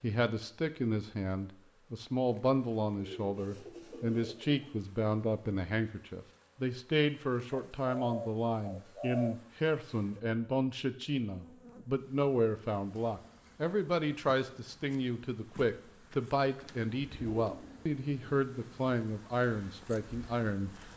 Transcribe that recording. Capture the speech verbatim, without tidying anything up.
He had a stick in his hand, a small bundle on his shoulder, and his cheek was bound up in a handkerchief. They stayed for a short time on the line, in Kherson and Donshchina, but nowhere found luck. Everybody tries to sting you to the quick, to bite and eat you up. He heard the clang of iron striking iron